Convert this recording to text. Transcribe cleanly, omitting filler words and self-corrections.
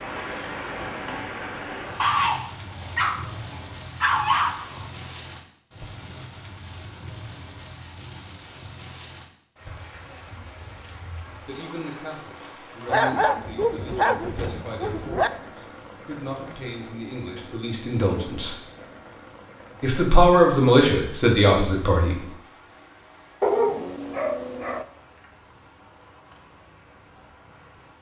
But even the Catholics, who always believed that little people justify their fault, could not obtain from the English the least indulgence. If the power of the militia, said the opposite party,